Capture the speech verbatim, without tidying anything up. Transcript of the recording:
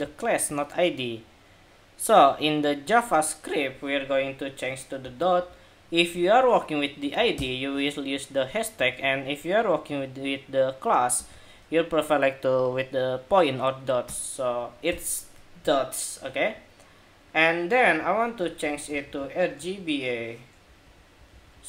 the class, not I D. So in the JavaScript, we are going to change to the dot. If you are working with the I D, you will use the hashtag, and if you are working with, with the class, you prefer like to with the point or dots. So it's dots, okay. And then I want to change it to R G B A.